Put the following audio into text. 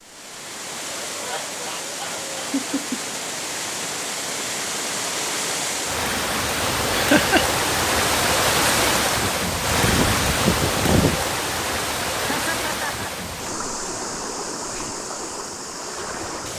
(no speech)